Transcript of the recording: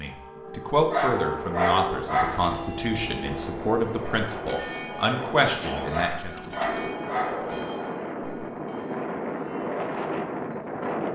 To quote further from the authors of the Constitution in support of the principle, unquestioned in that general